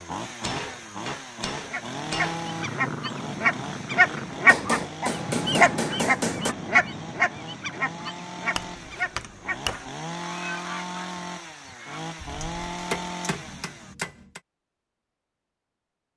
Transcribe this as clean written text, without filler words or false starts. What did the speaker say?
(no speech)